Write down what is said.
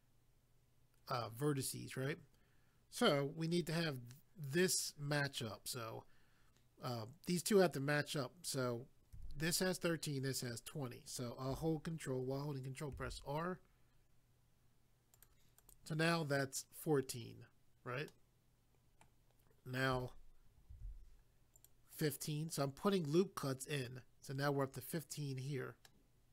vertices, right? So we need to have this match up. So these two have to match up. So this has 13, this has 20. So I'll hold control. While holding control, press R. So now that's 14, right? Now 15. So I'm putting loop cuts in. So now we're up to 15 here.